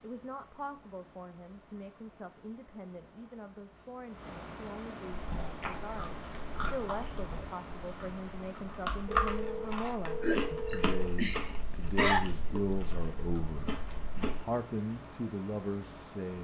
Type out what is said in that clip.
It was not possible for him to make himself independent even of those Florentines who only breathed his regard. Still less was it possible for him to make himself independent of Romola. Today his ills are over. Hearken to the lovers say,